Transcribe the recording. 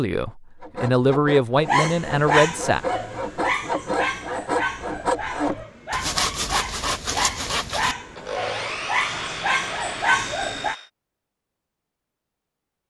in a livery of white linen and a red sack.